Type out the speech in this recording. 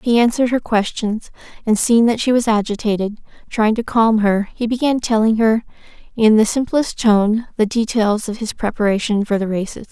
He answered her questions, and seeing that she was agitated, trying to calm her, he began telling her, in the simplest tone, the details of his preparation for the races.